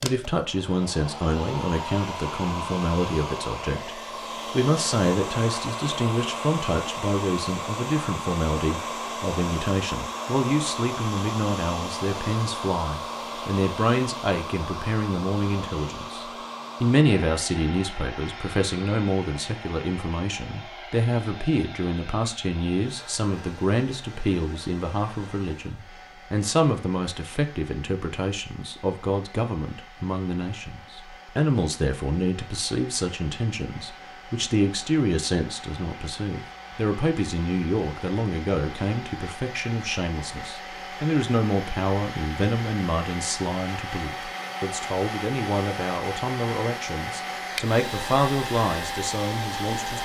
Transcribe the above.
But if touch is one sense only on account of the common formality of its object, we must say that taste is distinguished from touch by reason of a different formality of immutation. While you sleep in the midnight hours, their pens fly, and their brains ache in preparing the morning intelligence. In many of our city newspapers, professing no more than secular information, there have appeared during the past 10 years some of the grandest appeals in behalf of religion, and some of the most effective interpretations of God's government among the nations. Animals therefore need to perceive such intentions, which the exterior sense does not perceive. There are papers in New York that long ago came to perfection of shamelessness, and there is no more power in venom and mud and slime to pollute. It's told at any one of our autumnal elections to make the father of lies disown his monstrous